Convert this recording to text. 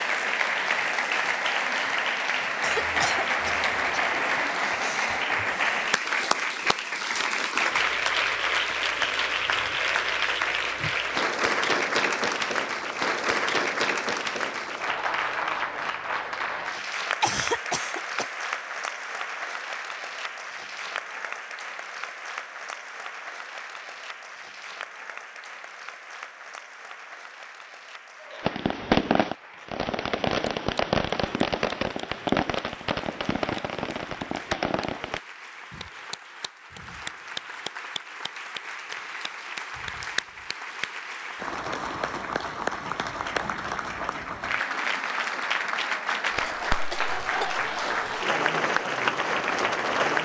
(no speech)